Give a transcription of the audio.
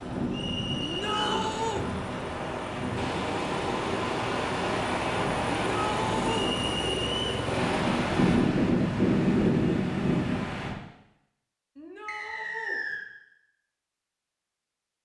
(no speech)